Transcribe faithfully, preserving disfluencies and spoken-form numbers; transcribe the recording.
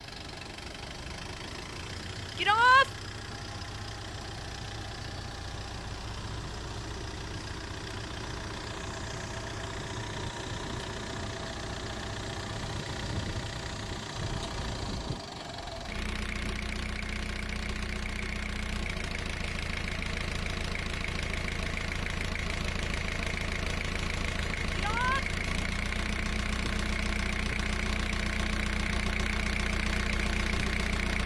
Get off!